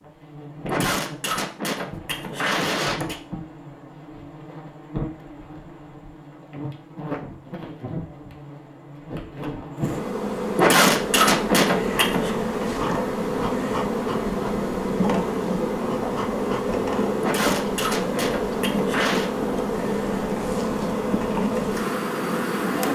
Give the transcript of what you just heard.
(no speech)